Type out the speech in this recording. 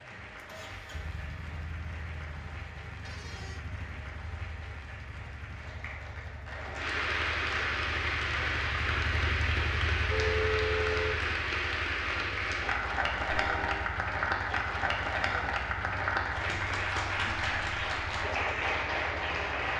(no speech)